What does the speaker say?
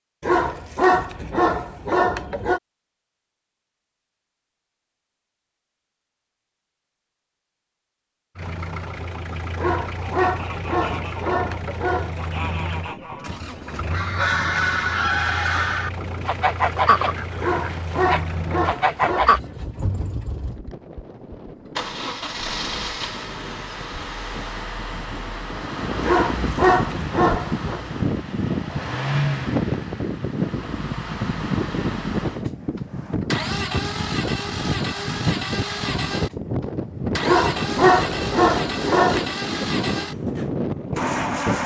(no speech)